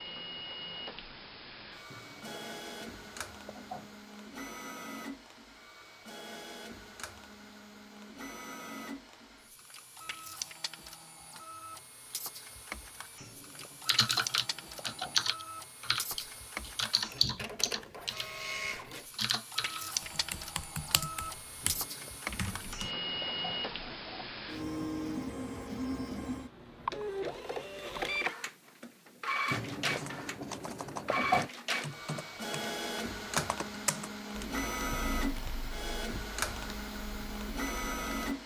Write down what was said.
(no speech)